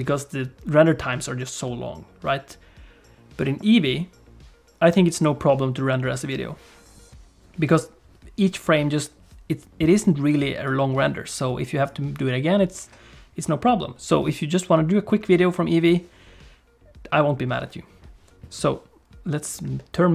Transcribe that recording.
because the render times are just so long, right? But in Eevee, I think it's no problem to render as a video, because each frame just, it isn't really a long render. So if you have to do it again, it's no problem. So if you just want to do a quick video from Eevee, I won't be mad at you. So let's turn